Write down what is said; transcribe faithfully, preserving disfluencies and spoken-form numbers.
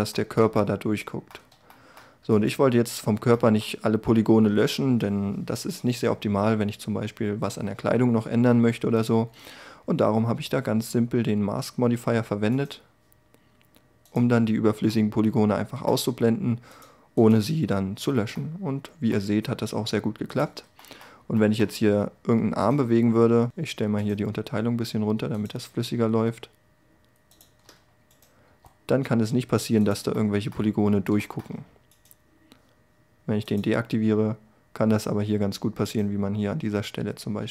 dass der Körper da durchguckt. So, und ich wollte jetzt vom Körper nicht alle Polygone löschen, denn das ist nicht sehr optimal, wenn ich zum Beispiel was an der Kleidung noch ändern möchte oder so. Und darum habe ich da ganz simpel den Mask Modifier verwendet, um dann die überflüssigen Polygone einfach auszublenden, ohne sie dann zu löschen. Und wie ihr seht, hat das auch sehr gut geklappt. Und wenn ich jetzt hier irgendeinen Arm bewegen würde, ich stelle mal hier die Unterteilung ein bisschen runter, damit das flüssiger läuft, dann kann es nicht passieren, dass da irgendwelche Polygone durchgucken. Wenn ich den deaktiviere, kann das aber hier ganz gut passieren, wie man hier an dieser Stelle zum Beispiel